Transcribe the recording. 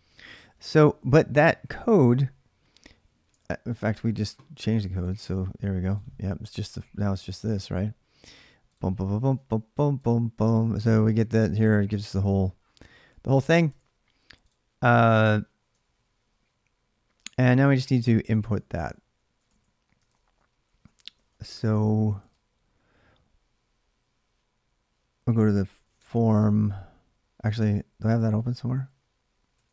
So, but that code, in fact, we just changed the code. So there we go. Yep, it's just now it's just this, right? Boom, boom, boom, boom, boom, boom, boom. So we get that here. It gives us the whole thing. And now we just need to input that. So we'll go to the form. Actually, do I have that open somewhere?